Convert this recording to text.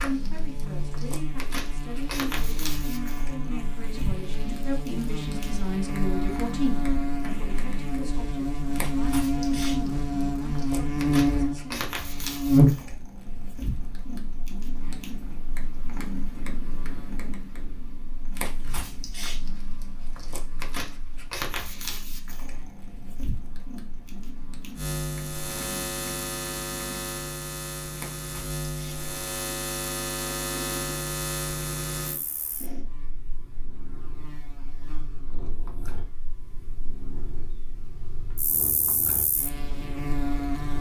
I'm very thrilled. Really happy studying and creative to develop the ambitious designs in Windows 14. For the continuous object,